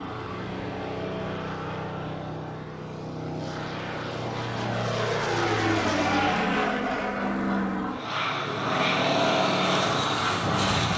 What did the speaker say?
(no speech)